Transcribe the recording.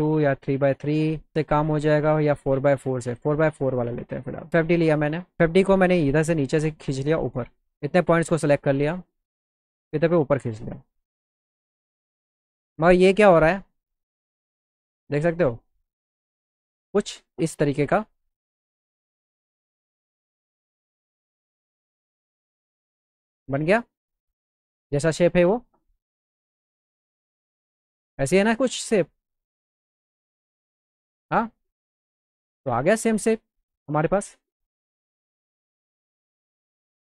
2 या 3/3 से काम हो जाएगा, या 4/4 से। 4/4 वाला लेते हैं फिलहाल। 50 लिया मैंने। 50 को मैंने इधर से नीचे से खींच लिया ऊपर, इतने पॉइंट्स को सिलेक्ट कर लिया, इधर पे ऊपर खींच लिया। मगर ये क्या हो रहा है देख सकते हो, कुछ इस तरीके का बन गया, जैसा शेप है वो ऐसे है ना कुछ शेप। हाँ तो आ गया सेम शेप हमारे पास।